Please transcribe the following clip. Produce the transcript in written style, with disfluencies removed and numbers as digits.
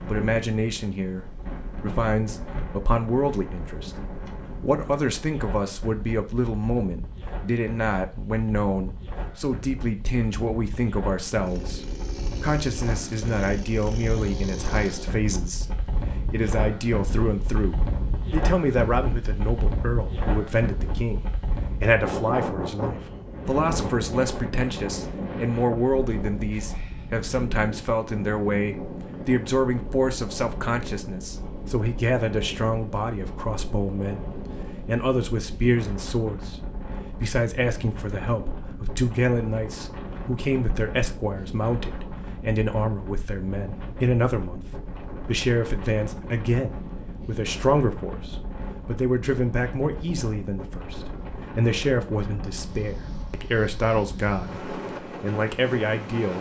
but imagination here refines upon worldly interest. What others think of us would be of little moment, did it not, when known, so deeply tinge what we think of ourselves. Consciousness is not ideal merely in its highest phases. It is ideal through and through. They tell me that Robin Hood, the noble earl who offended the king, and had to fly for his life. Philosophers less pretentious and more worldly than these have sometimes felt in their way the absorbing force of self-consciousness. So he gathered a strong body of crossbow men, and others with spears and swords, besides asking for the help of 2 gallant knights who came with their esquires mounted and in armor with their men. In another month, the sheriff advanced again with a stronger force, but they were driven back more easily than the first, and the sheriff was in despair. Like Aristotle's God, and like every ideal